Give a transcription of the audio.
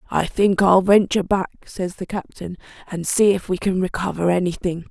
"I think I'll venture back," says the captain, "and see if we can recover anything."